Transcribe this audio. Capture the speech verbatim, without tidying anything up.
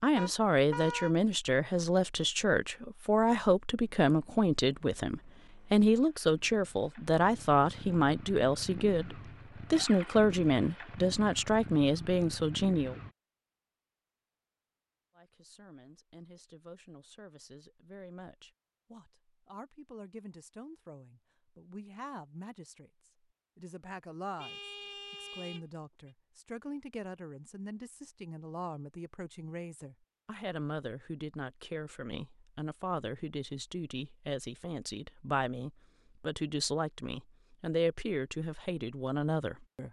I am sorry that your minister has left his church, for I hope to become acquainted with him, and he looked so cheerful that I thought he might do Elsie good. This new clergyman does not strike me as being so genial. I like his sermons and his devotional services very much. What? Our people are given to stone throwing, but we have magistrates. It is a pack of lies, exclaimed the doctor, struggling to get utterance and then desisting in alarm at the approaching razor. I had a mother who did not care for me, and a father who did his duty, as he fancied, by me, but who disliked me, and they appear to have hated one another.